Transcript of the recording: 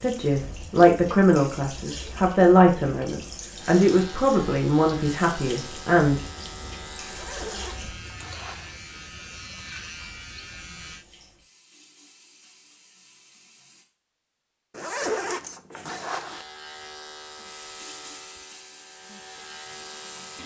Could you, like the criminal classes, have their lighter moments? And it was probably in one of his happiest and...